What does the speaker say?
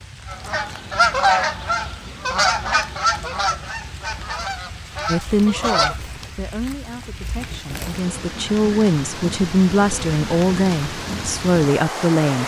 Within shore, their only outer protection against the chill winds which had been blustering all day, slowly up the lane.